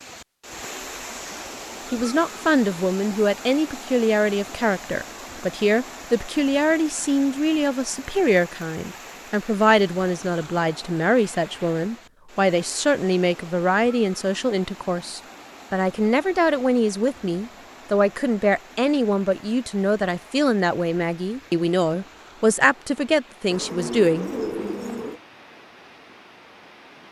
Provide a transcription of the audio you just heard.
He was not fond of women who had any peculiarity of character, but here the peculiarity seemed really of a superior kind, and provided one is not obliged to marry such women, why they certainly make a variety in social intercourse. But I can never doubt it when he is with me, though I couldn't bear anyone but you to know that I feel in that way. Maggie, we know, was apt to forget the things she was doing.